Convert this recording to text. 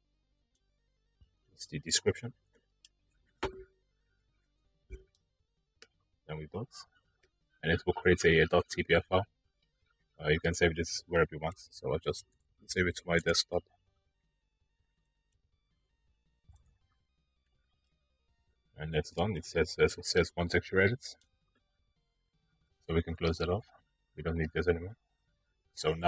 It's the description. Then we dot, and it will create a .tpf file. You can save this wherever you want. So I'll just save it to my desktop. And that's done. It says one texture edits. So we can close that off. We don't need this anymore. So now